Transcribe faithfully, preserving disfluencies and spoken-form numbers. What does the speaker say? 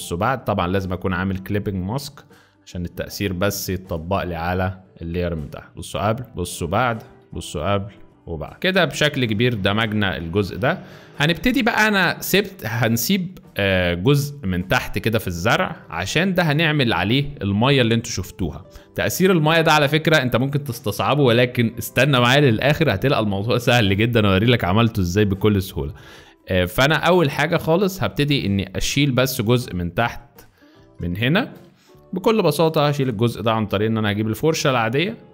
السباعد. طبعا لازم اكون عامل كليبنج ماسك عشان التأثير بس يتطبق لي على اللاير من تحت. بصوا قبل، بصوا بعد، بصوا قبل وبعد. كده بشكل كبير دمجنا الجزء ده. هنبتدي بقى، انا سبت هنسيب جزء من تحت كده في الزرع عشان ده هنعمل عليه المية اللي انتوا شفتوها. تأثير المية ده على فكرة انت ممكن تستصعبه، ولكن استنى معايا للآخر هتلقى الموضوع سهل جدا واوري لك عملته ازاي بكل سهولة. فانا اول حاجة خالص هبتدي اني اشيل بس جزء من تحت من هنا. بكل بساطة هشيل الجزء ده عن طريق ان انا هجيب الفرشة العادية